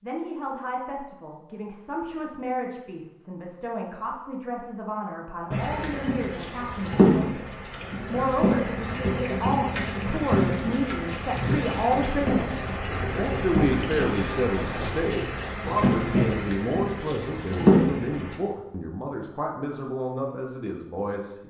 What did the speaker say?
Then he held high festival, giving sumptuous marriage feasts and bestowing costly dresses of honor upon all the emirs and captains of the host. Moreover, he distributed alms to the poor and the needy and set free all the prisoners. After we'd fairly settled the state, Robert began to be more pleasant than he'd ever been before. Your mother's quite miserable enough as it is, boys.